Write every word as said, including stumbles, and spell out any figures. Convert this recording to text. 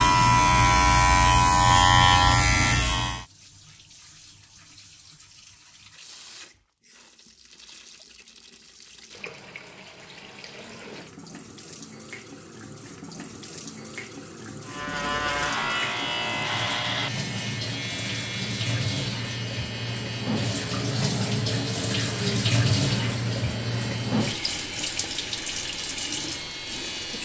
(no speech)